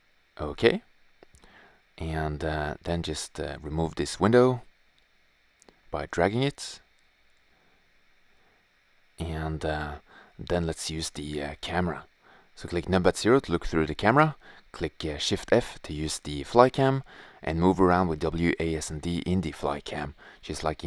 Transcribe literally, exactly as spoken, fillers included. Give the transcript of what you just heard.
OK. And uh, then just uh, remove this window by dragging it. And uh, then let's use the uh, camera. So click numbat zero to look through the camera. Click uh, Shift F to use the fly cam, and move around with W, A, S, and D in the fly cam, just like